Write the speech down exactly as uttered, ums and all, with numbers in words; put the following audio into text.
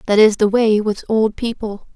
That is the way with old people.